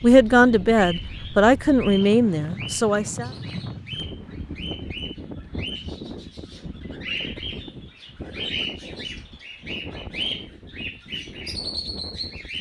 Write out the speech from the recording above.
We had gone to bed, but I couldn't remain there, so I sat.